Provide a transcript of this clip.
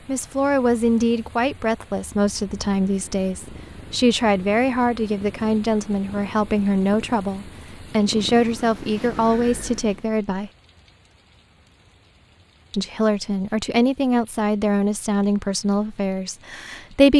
Miss Flora was indeed quite breathless most of the time these days. She tried very hard to give the kind gentlemen who were helping her no trouble, and she showed herself eager always to take their advice. To Hillerton, or to anything outside their own astounding personal affairs. They